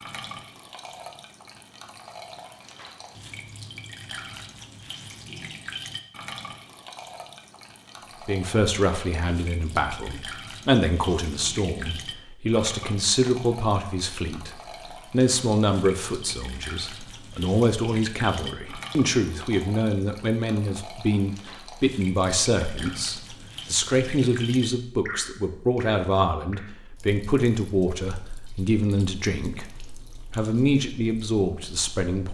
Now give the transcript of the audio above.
Being first roughly handled in a battle, and then caught in the storm, he lost a considerable part of his fleet, no small number of foot soldiers, and almost all his cavalry. In truth, we have known that when men have been bitten by serpents, the scrapings of leaves of books that were brought out of Ireland, being put into water and given them to drink, have immediately absorbed the spreading